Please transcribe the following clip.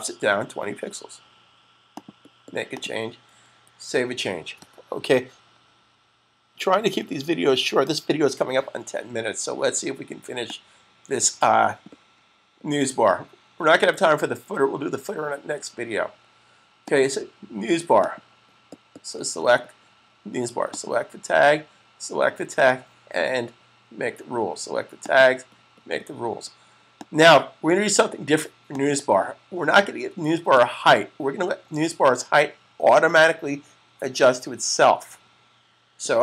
it down 20 pixels. Make a change, save a change. Okay, trying to keep these videos short. This video is coming up on 10 minutes, so let's see if we can finish this news bar. We're not going to have time for the footer. We'll do the footer in the next video. Okay, so news bar. So select news bar. Select the tag, and make the rules. Select the tags, make the rules. Now, we're going to do something different for news bar. We're not going to get news bar height. We're going to let news bar's height automatically adjust to itself. So